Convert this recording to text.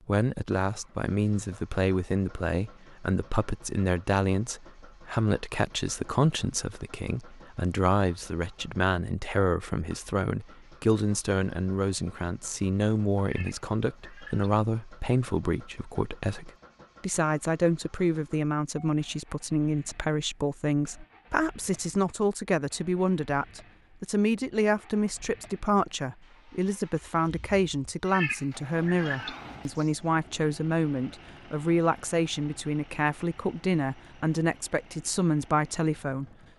When, at last, by means of the play within the play, and the puppets in their dalliance, Hamlet catches the conscience of the king, and drives the wretched man in terror from his throne, Guildenstern and Rosencrantz see no more in his conduct than a rather painful breach of court etiquette. Besides, I don't approve of the amount of money she's putting into perishable things. Perhaps it is not altogether to be wondered at that immediately after Miss Tripp's departure, Elizabeth found occasion to glance into her mirror, when his wife chose a moment of relaxation between a carefully cooked dinner and an expected summons by telephone,